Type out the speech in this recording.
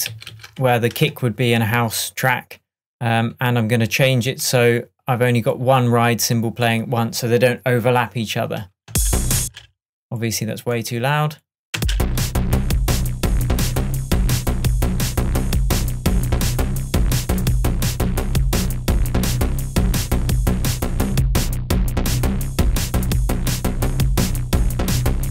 where the kick would be in a house track, and I'm going to change it so I've only got one ride cymbal playing at once so they don't overlap each other. Obviously that's way too loud.